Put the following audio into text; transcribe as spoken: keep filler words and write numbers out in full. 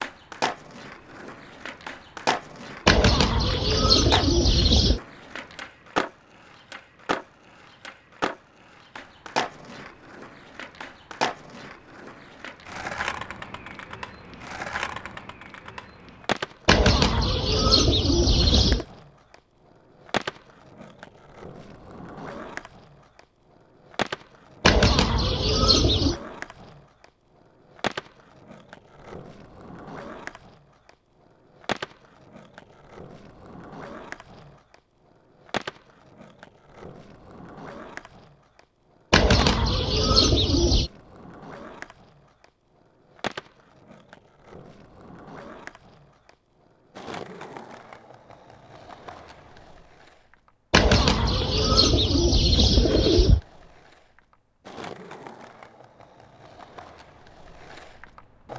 (no speech)